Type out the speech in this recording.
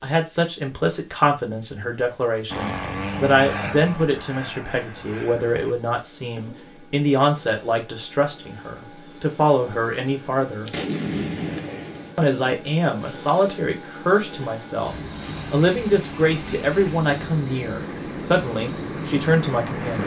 I had such implicit confidence in her declaration that I then put it to Mr. Peggotty whether it would not seem, in the onset, like distrusting her, to follow her any farther. As I am, a solitary curse to myself, a living disgrace to every one I come near. Suddenly, she turned to my companion.